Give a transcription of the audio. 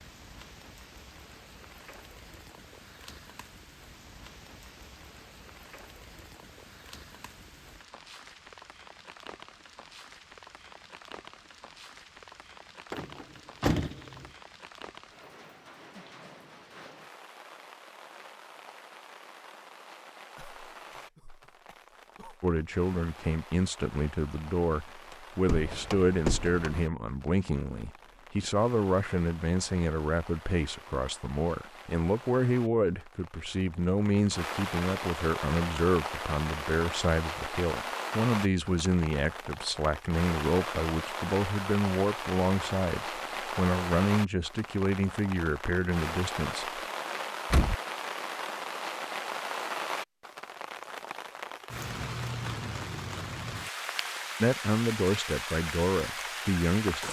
The children came instantly to the door, where they stood and stared at him unblinkingly. He saw the Russian advancing at a rapid pace across the moor, and look where he would, could perceive no means of keeping up with her unobserved upon the bare side of the hill. One of these was in the act of slackening the rope by which the boat had been warped alongside, when a running, gesticulating figure appeared in the distance. Met on the doorstep by Dora, the youngest